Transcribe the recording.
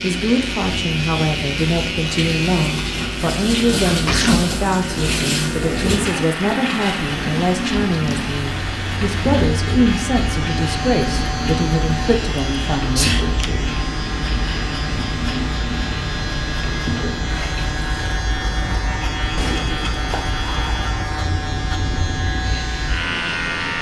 His good fortune, however, did not continue long, for Andrew Dunn pointed out to him that the princess was never happy and less charming as he. His brothers couldn't sense the disgrace that he had inflicted on the family.